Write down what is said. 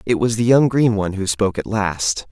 It was the young green one who spoke at last.